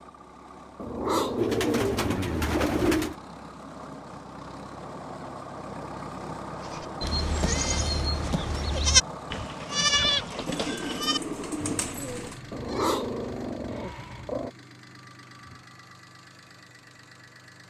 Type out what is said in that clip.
(no speech)